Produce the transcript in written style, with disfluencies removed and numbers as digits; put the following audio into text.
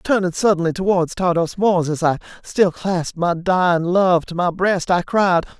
Turning suddenly towards Tardos Mors as I still clasped my dying love to my breast, I cried,